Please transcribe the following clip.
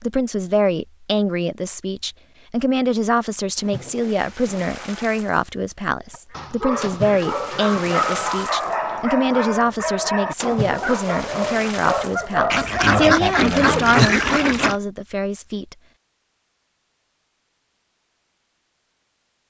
The prince was very angry at this speech, and commanded his officers to make Celia a prisoner and carry her off to his palace. The prince was very angry at this speech, and commanded his officers to make Celia a prisoner and carry her off to his palace. Celia and Prince Darling threw themselves at the fairy's feet.